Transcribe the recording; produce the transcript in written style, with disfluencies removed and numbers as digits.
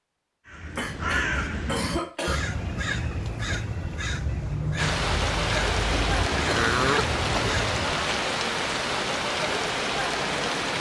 (no speech)